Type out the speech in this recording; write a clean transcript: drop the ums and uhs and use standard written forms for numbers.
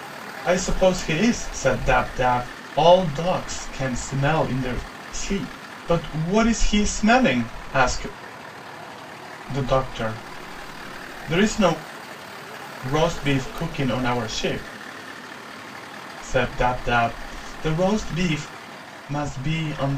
I suppose he is, said Dab-Dab. All dogs can smell in their sleep. But what is he smelling? Asked the doctor. There is no roast beef cooking on our ship, said Dab-Dab. The roast beef must be on